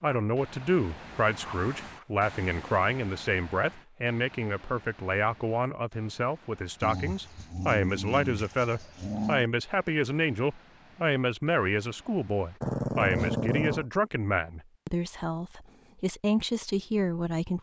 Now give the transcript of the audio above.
"I don't know what to do," cried Scrooge, laughing and crying in the same breath, and making a perfect Laocoon of himself with his stockings. "I am as light as a feather. I am as happy as an angel. I am as merry as a schoolboy. I am as giddy as a drunken man." "His health is anxious to hear what I can